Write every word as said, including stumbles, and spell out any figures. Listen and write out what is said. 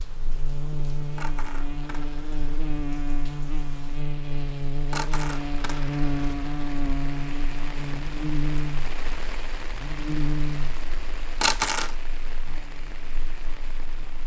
(no speech)